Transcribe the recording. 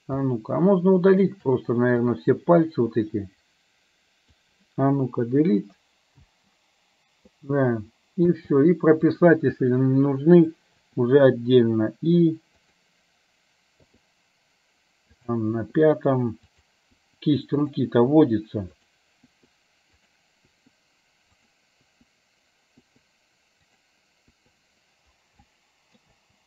А ну-ка, а можно удалить просто, наверное, все пальцы вот эти. А ну-ка, delete. Да, и все. И прописать, если нужны, уже отдельно. И там на 5-м кисть руки-то вводится.